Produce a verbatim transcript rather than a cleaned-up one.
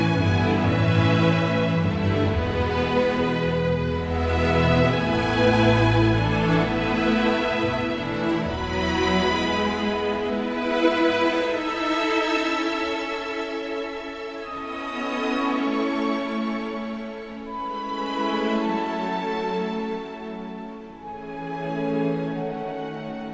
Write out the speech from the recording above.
(no speech)